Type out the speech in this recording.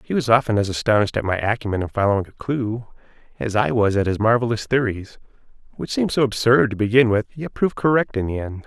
He was often as astonished at my acumen in following a clue as I was at his marvelous theories, which seemed so absurd to begin with, yet proved correct in the end.